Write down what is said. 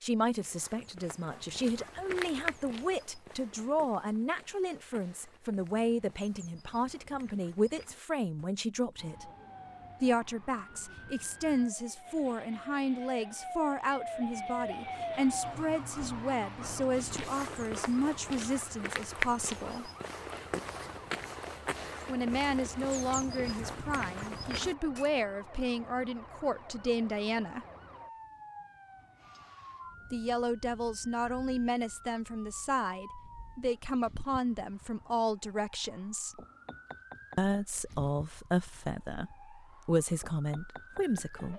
She might have suspected as much if she had only had the wit to draw a natural inference from the way the painting had parted company with its frame when she dropped it. The otter backs, extends his fore and hind legs far out from his body, and spreads his web so as to offer as much resistance as possible. When a man is no longer in his prime, he should beware of paying ardent court to Dame Diana. The yellow devils not only menace them from the side, they come upon them from all directions. Birds of a feather, was his comment, whimsical